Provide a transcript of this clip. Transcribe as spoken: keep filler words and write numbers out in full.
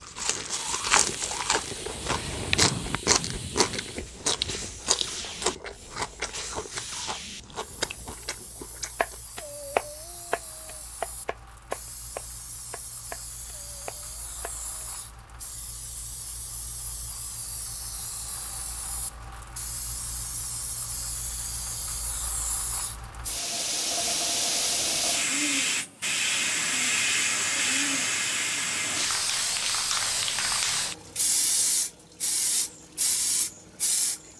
(no speech)